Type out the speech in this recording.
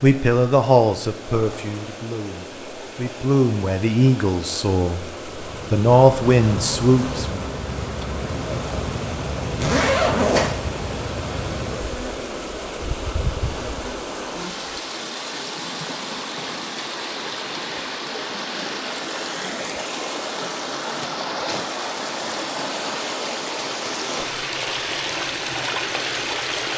We pillar the halls of perfumed bloom, we bloom where the eagles soar, the north wind swoops